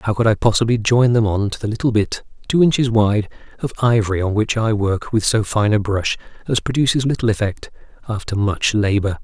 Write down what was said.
How could I possibly join them on to the little bit, 2 inches wide, of ivory on which I work with so fine a brush as produces little effect after much labour?